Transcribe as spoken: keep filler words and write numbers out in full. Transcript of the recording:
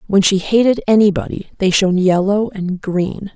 When she hated anybody, they shone yellow and green.